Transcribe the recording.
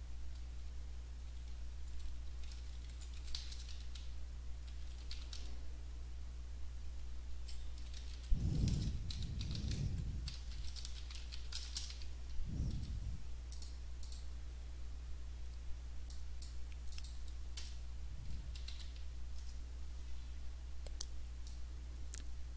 (no speech)